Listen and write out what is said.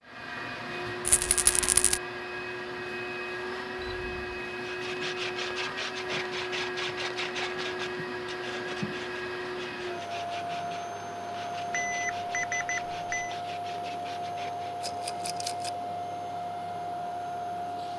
(no speech)